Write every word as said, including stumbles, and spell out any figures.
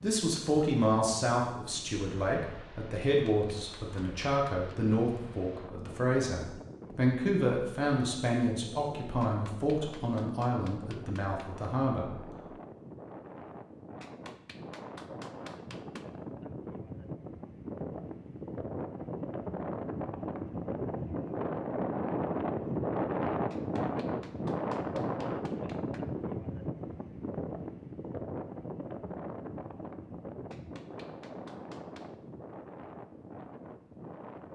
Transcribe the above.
This was forty miles south of Stewart Lake, at the headwaters of the Nechako, the North Fork of the Fraser. Vancouver found the Spaniards occupying a fort on an island at the mouth of the harbour.